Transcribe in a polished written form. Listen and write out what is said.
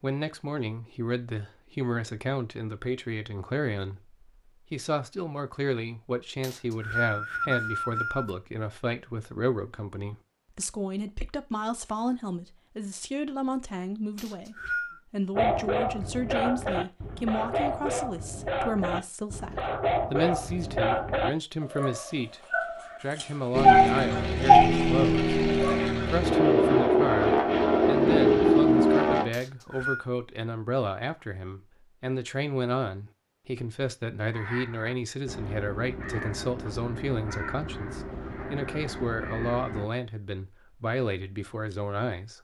When next morning he read the humorous account in the Patriot and Clarion, he saw still more clearly what chance he would have had before the public in a fight with the railroad company. Gascoigne had picked up Miles' fallen helmet as the Sieur de la Montagne moved away, and Lloyd George and Sir James Lee came walking across the lists to where Miles still sat. The men seized him, wrenched him from his seat, dragged him along the aisle, tearing his clothes, thrust him from the car, and then flung his carpet-bag, overcoat, and umbrella after him, and the train went on. He confessed that neither he nor any citizen had a right to consult his own feelings or conscience in a case where a law of the land had been violated before his own eyes.